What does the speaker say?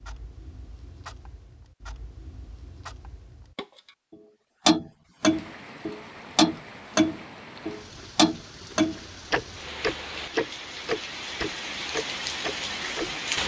(no speech)